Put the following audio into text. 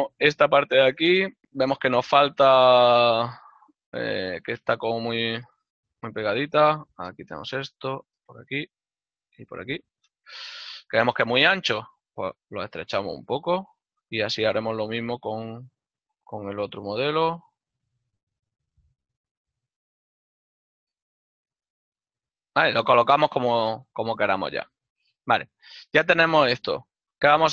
esta parte de aquí, vemos que nos falta, que está como muy pegadita. Aquí tenemos esto, por aquí y por aquí. Que vemos que es muy ancho, pues lo estrechamos un poco y así haremos lo mismo con el otro modelo. Vale, lo colocamos como queramos ya. Vale, ya tenemos esto. ¿Qué vamos